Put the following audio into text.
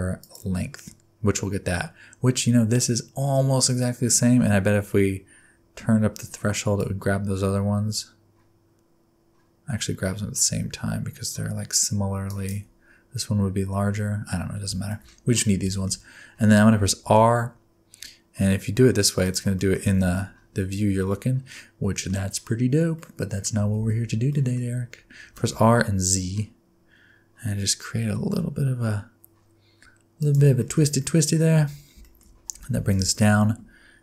length, which we'll get that, which, you know, this is almost exactly the same. And I bet if we turned up the threshold, it would grab those other ones. Actually grabs them at the same time because they're like similarly, this one would be larger. I don't know, it doesn't matter. We just need these ones. And then I'm going to press R. And if you do it this way, it's going to do it in the view you're looking, which that's pretty dope, but that's not what we're here to do today, Derek. Press R and Z and just create a little bit of a twisty there. And that brings us down.